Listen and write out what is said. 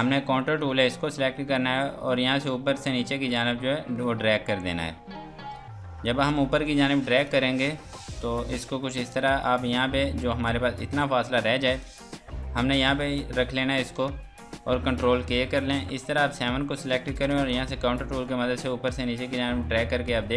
हमने control tool है, इसको सिलेक्ट करना है और यहाँ से ऊपर से नीचे की जानिब जो है वो ड्रैग कर देना है। जब हम ऊपर की जानिब ड्रैग करेंगे तो इसको कुछ इस तरह, आप यहाँ पे जो हमारे पास इतना फासला रह जाए हमने यहाँ पे रख लेना है इसको और कंट्रोल के कर लें। इस तरह आप 7 को सिलेक्ट करें और यहाँ से काउंटर टूल की मदद से ऊपर से नीचे की जानिब ड्रैग करके आप